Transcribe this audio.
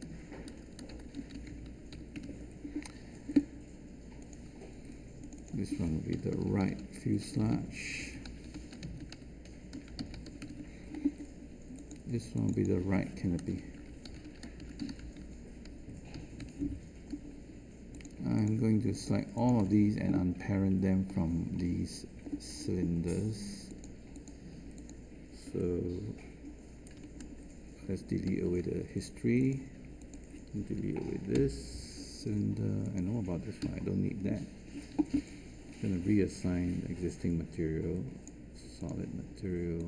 This one will be the right fuselage. This one will be the right canopy. I'm going to select all of these and unparent them from these cylinders. So let's delete away the history, delete away this cylinder, and what about this one? I don't need that. I'm going to reassign existing material, solid material,